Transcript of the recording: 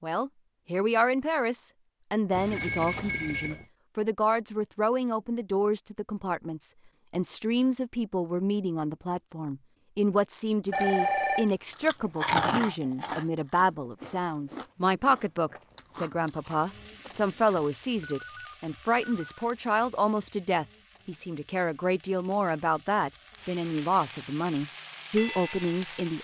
Well, here we are in Paris. And then it was all confusion, for the guards were throwing open the doors to the compartments, and streams of people were meeting on the platform, in what seemed to be inextricable confusion amid a babble of sounds. "My pocketbook," said Grandpapa. "Some fellow has seized it, and frightened this poor child almost to death. He seemed to care a great deal more about that than any loss of the money." 2 openings in the